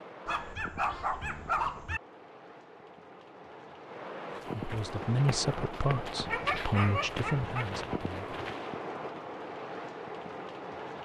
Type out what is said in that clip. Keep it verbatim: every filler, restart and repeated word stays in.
Composed of many separate parts, upon which different hands are played.